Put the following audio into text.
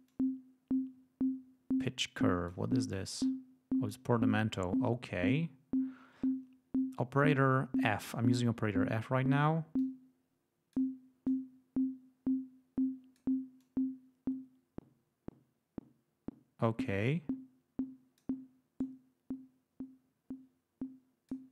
Pitch curve. What is this? Oh, it's portamento. Okay. Operator F. I'm using operator F right now. Okay.